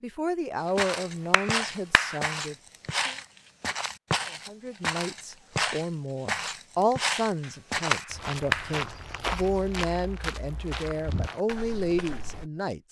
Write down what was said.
Before the hour of nuns had sounded, 100 knights or more, all sons of counts and of kings. Born men could enter there, but only ladies and knights